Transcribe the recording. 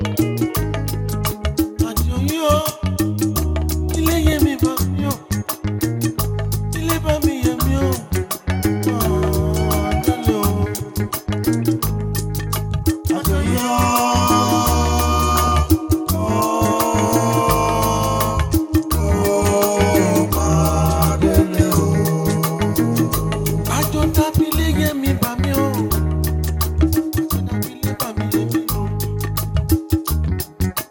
(no speech)